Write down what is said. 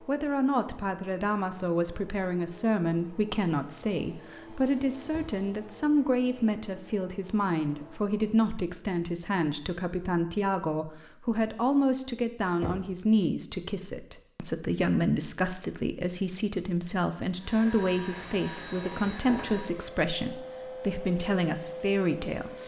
Whether or not Padre Damaso was preparing a sermon we cannot say, but it is certain that some grave matter filled his mind, for he did not extend his hand to Capitan Tiago, who had almost to get down on his knees to kiss it, said the young man disgustedly as he seated himself and turned away his face with a contemptuous expression. "They've been telling us fairy tales."